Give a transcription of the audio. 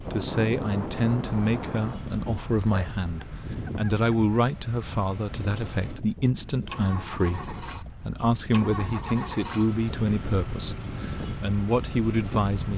to say I intend to make her an offer of my hand, and that I will write to her father to that effect the instant I am free, and ask him whether he thinks it will be to any purpose, and what he would advise me